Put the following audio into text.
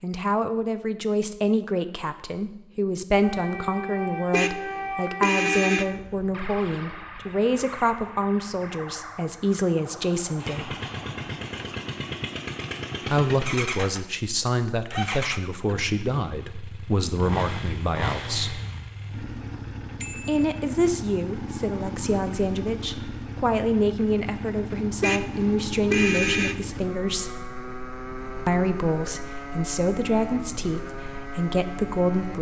and how it would have rejoiced any great captain who was bent on conquering the world, like Alexander or Napoleon, to raise a crop of armed soldiers as easily as Jason did. How lucky it was that she signed that confession before she died, was the remark made by Alice. "And is this you?" said Alexey Alexandrovitch, quietly making an effort over himself and restraining the motion of his fingers. "Fiery bowls, and sew the dragon's teeth, and get the golden